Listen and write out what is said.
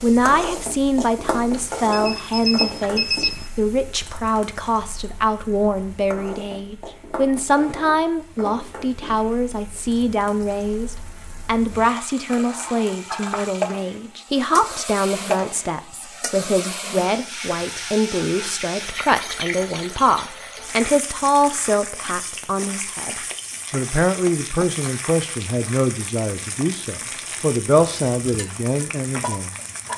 When I have seen by time's fell hand defaced the rich proud cost of outworn buried age, when sometime lofty towers I see down raised, and brass eternal slave to mortal rage, he hopped down the front steps with his red, white, and blue striped crutch under one paw, and his tall silk hat on his head. But apparently the person in question had no desire to do so, for the bell sounded again and again.